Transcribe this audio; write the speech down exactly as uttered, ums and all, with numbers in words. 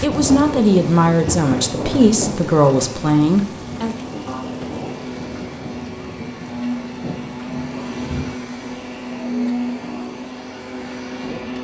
It was not that he admired so much the piece the girl was playing, as